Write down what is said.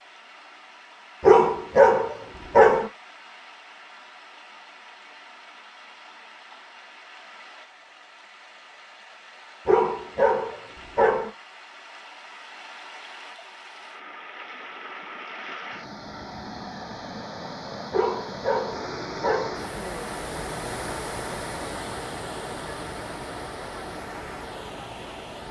(no speech)